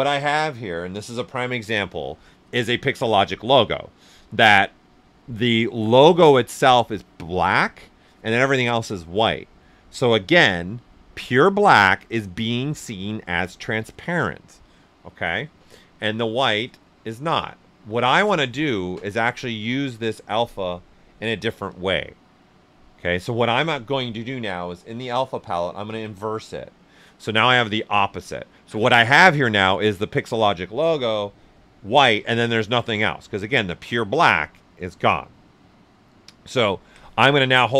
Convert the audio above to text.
What I have here, and this is a prime example, is a Pixelogic logo. That the logo itself is black, and then everything else is white. So again, pure black is being seen as transparent, okay? And the white is not. What I want to do is actually use this alpha in a different way. Okay, so what I'm going to do now is in the alpha palette, I'm going to inverse it. So now I have the opposite. So what I have here now is the Pixelogic logo, white, and then there's nothing else. Because again, the pure black is gone. So I'm going to now hold